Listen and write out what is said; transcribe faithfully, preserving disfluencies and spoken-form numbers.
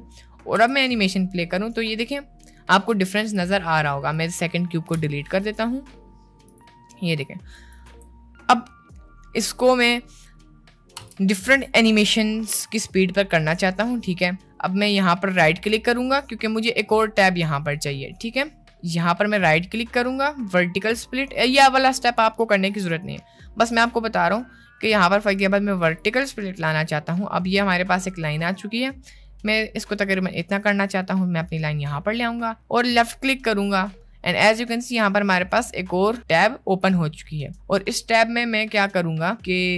और अब मैं एनिमेशन प्ले करूँ तो ये देखें आपको डिफरेंस नज़र आ रहा होगा। मैं सेकंड क्यूब को डिलीट कर देता हूँ, ये देखें। अब इसको मैं डिफरेंट एनिमेशंस की स्पीड पर करना चाहता हूँ, ठीक है। अब मैं यहाँ पर राइट क्लिक करूँगा क्योंकि मुझे एक और टैब यहाँ पर चाहिए, ठीक है। यहाँ पर मैं राइट क्लिक करूँगा, वर्टिकल स्प्लिट, यह वाला स्टेप आपको करने की ज़रूरत नहीं है, बस मैं आपको बता रहा हूँ कि यहाँ पर फॉर एग्जाम्पल मैं वर्टिकल स्प्लिट लाना चाहता हूँ। अब ये हमारे पास एक लाइन आ चुकी है, मैं इसको तकरीबन इतना करना चाहता हूँ, मैं अपनी लाइन यहाँ पर ले आऊँगा और लेफ्ट क्लिक करूँगा and as you can see यहाँ पर हमारे पास एक और टैब ओपन हो चुकी है। और इस टैब में मैं क्या करूँगा कि